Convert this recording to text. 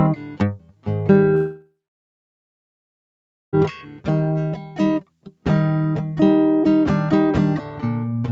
(no speech)